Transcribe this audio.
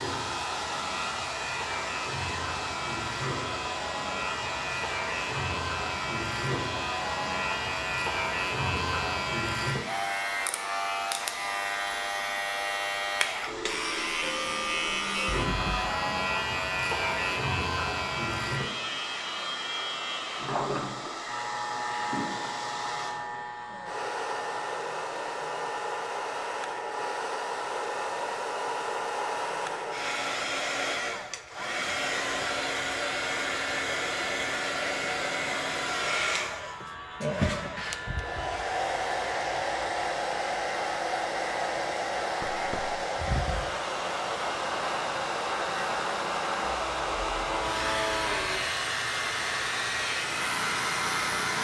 (no speech)